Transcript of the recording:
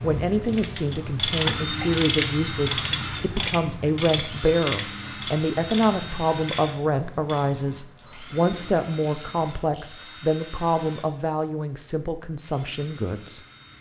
When anything is seen to contain a series of uses, it becomes a rent-bearer, and the economic problem of rent arises, one step more complex than the problem of valuing simple consumption goods.